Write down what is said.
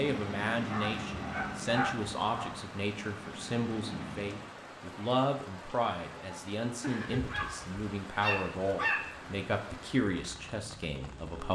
of imagination, sensuous objects of nature for symbols and faith, with love and pride as the unseen impetus and moving power of all, make up the curious chess game of a poet.